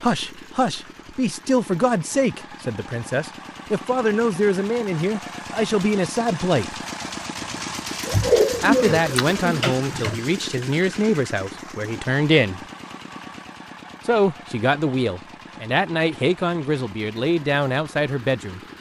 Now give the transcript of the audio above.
"Hush, hush! Be still, for God's sake," said the princess. "If father knows there is a man in here, I shall be in a sad plight." After that, he went on home till he reached his nearest neighbor's house, where he turned in. So she got the wheel, and at night Hakon Grizzlebeard laid down outside her bedroom,